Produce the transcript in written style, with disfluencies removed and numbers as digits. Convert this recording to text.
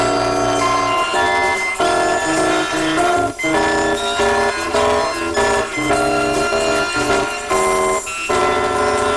(no speech)